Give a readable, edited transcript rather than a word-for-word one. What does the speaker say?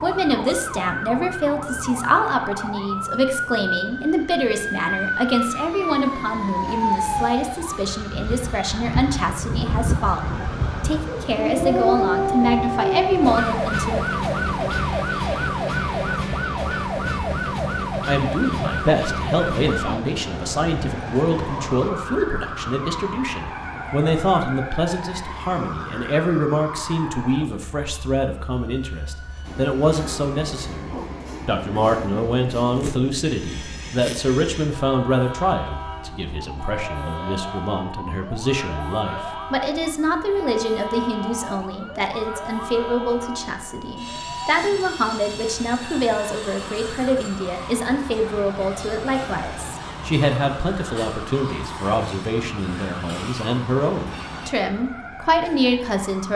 Women of this stamp never fail to seize all opportunities of exclaiming, in the bitterest manner, against everyone upon whom even the slightest suspicion of indiscretion or unchastity has fallen, taking care as they go along to magnify every molehill into a finger. I am doing my best to help lay the foundation of a scientific world control of fuel production and distribution. When they thought in the pleasantest harmony and every remark seemed to weave a fresh thread of common interest, then it wasn't so necessary. Dr. Martineau went on with a lucidity that Sir Richmond found rather trying to give his impression of Miss Grammont and her position in life. But it is not the religion of the Hindus only that is unfavorable to chastity. That of Muhammad, which now prevails over a great part of India, is unfavorable to it likewise. She had had plentiful opportunities for observation in their homes and her own. Trim, quite a near cousin to